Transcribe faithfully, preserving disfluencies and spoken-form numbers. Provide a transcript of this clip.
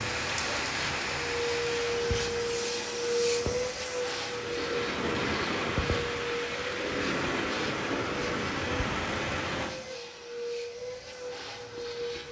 (no speech)